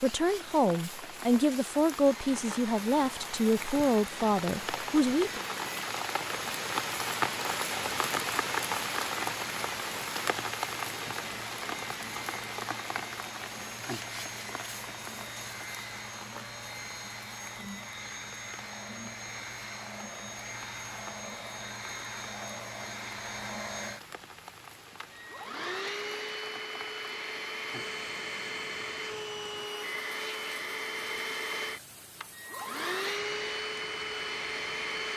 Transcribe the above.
Return home and give the 4 gold pieces you have left to your poor old father, who's weeping.